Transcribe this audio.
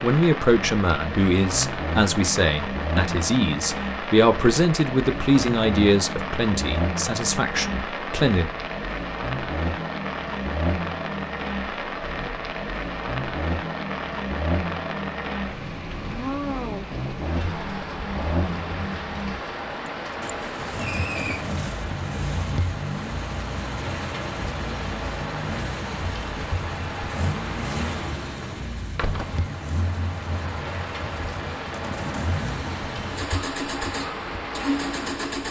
When we approach a man who is, as we say, at his ease, we are presented with the pleasing ideas of plenty, satisfaction, cleanliness.